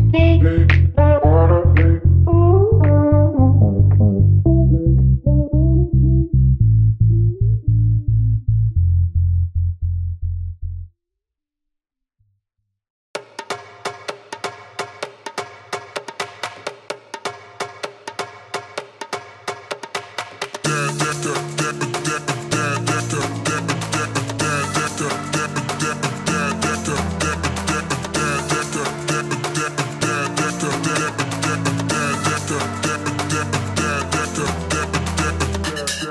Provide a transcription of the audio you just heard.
(no speech)